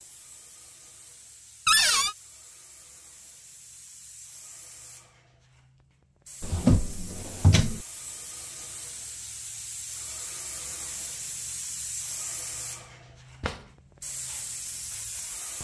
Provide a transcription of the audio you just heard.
(no speech)